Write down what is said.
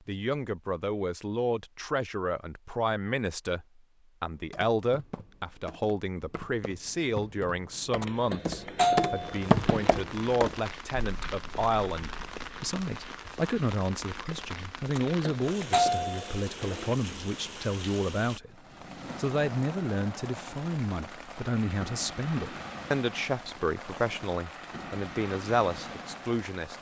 The younger brother was Lord Treasurer and Prime Minister, and the elder, after holding the Privy Seal during some months, had been appointed Lord Lieutenant of Ireland. Besides, I could not answer the question, having always abhorred the study of political economy, which tells you all about it, so that I had never learned to define money, but only how to spend it. I attended Shaftesbury professionally, and had been a zealous exclusionist.